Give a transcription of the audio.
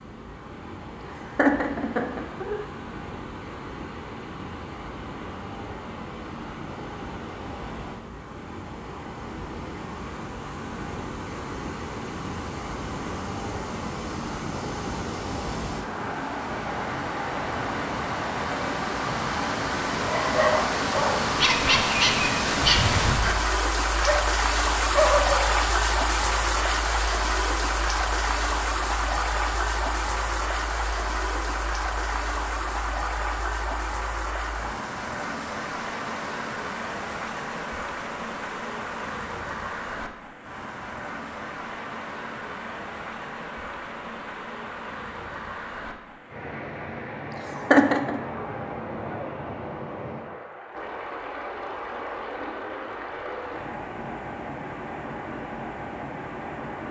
(no speech)